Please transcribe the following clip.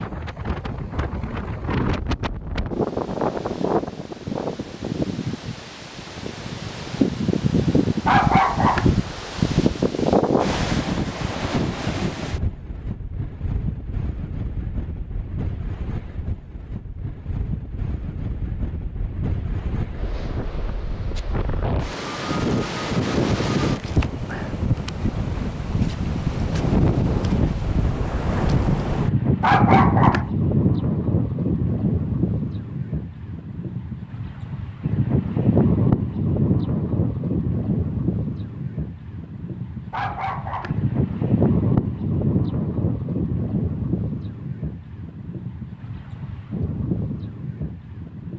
(no speech)